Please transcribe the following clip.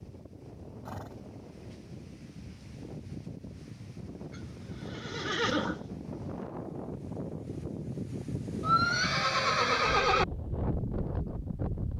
(no speech)